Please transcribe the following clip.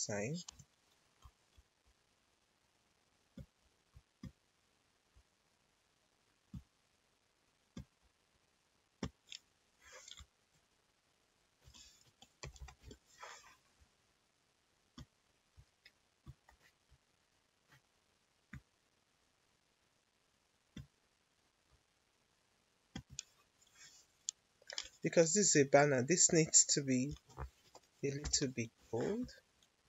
sign because this is a banner. This needs to be a little bit bold.